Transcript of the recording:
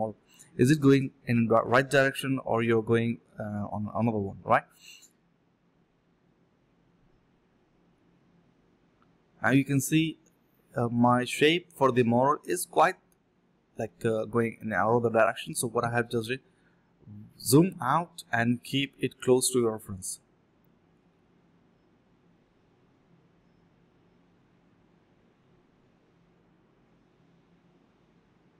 is it going in the right direction or you're going on another one, right? Now you can see my shape for the motor is quite like going in another direction. So what I have just did, zoom out and keep it close to your reference.